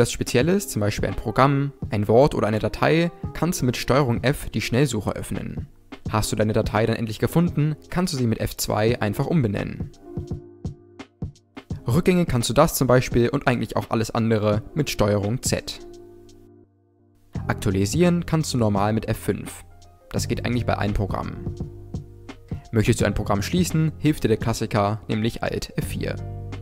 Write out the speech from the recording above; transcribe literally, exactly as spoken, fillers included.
etwas Spezielles, zum Beispiel ein Programm, ein Wort oder eine Datei, kannst du mit Steuerung F die Schnellsuche öffnen. Hast du deine Datei dann endlich gefunden, kannst du sie mit F zwei einfach umbenennen. Rückgängig kannst du das zum Beispiel und eigentlich auch alles andere mit Steuerung Z. Aktualisieren kannst du normal mit F fünf. Das geht eigentlich bei allen Programmen. Möchtest du ein Programm schließen, hilft dir der Klassiker, nämlich Alt F vier.